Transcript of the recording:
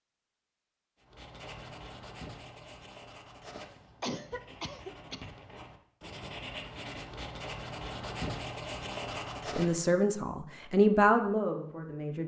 in the servants' hall, and he bowed low before the major